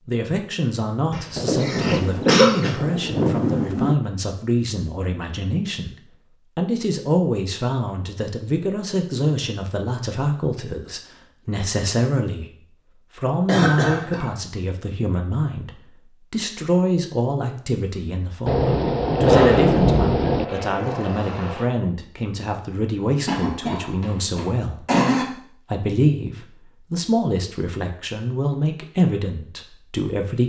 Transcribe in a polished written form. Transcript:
The affections are not susceptible of any impression from the refinements of reason or imagination, and it is always found that a vigorous exertion of the latter faculties necessarily, from the narrow capacity of the human mind, destroys all activity in the former. It was in a different manner that our little American friend came to have the ruddy waistcoat which we know so well. I believe the smallest reflection will make evident to every